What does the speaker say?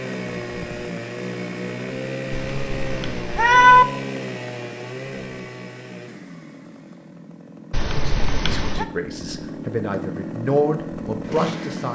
Emergency braces have been either ignored or brushed aside